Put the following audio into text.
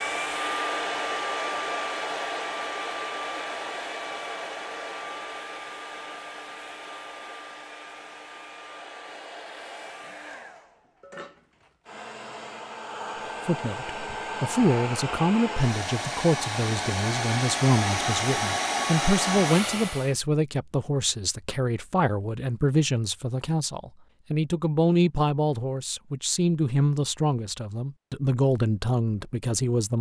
Footnote: a fool was a common appendage of the courts of those days when this romance was written, and Percival went to the place where they kept the horses that carried firewood and provisions for the castle. And he took a bony piebald horse, which seemed to him the strongest of them, the golden-tongued because he was the